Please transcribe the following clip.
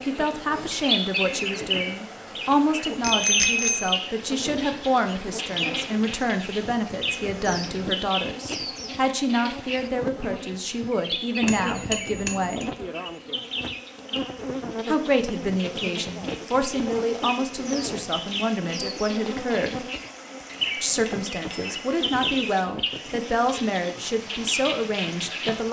She felt half ashamed of what she was doing, almost acknowledging to herself that she should have borne with his sternness in return for the benefits he had done to her daughters. Had she not feared their reproaches she would, even now, have given way. How great had been the occasion, forcing Lily almost to lose herself in wonderment at what had occurred. Circumstances, would it not be well that Belle's marriage should be so arranged that the